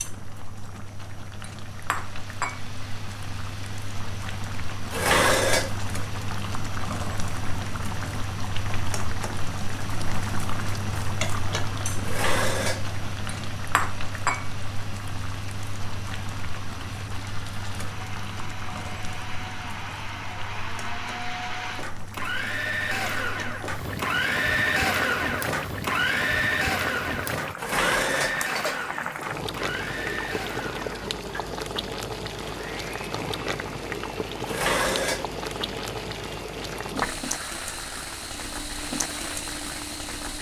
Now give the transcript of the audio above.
(no speech)